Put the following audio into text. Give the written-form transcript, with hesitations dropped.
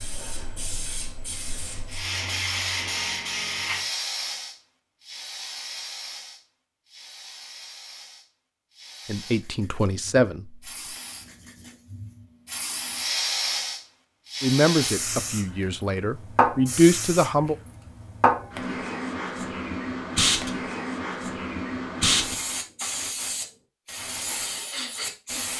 In 1827. Remembers it a few years later, reduced to the humble